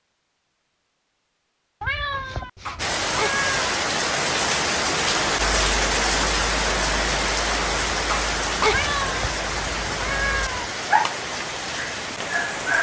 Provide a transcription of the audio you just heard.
(no speech)